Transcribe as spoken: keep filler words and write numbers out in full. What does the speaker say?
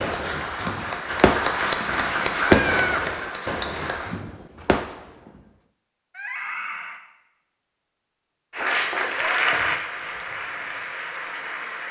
(no speech)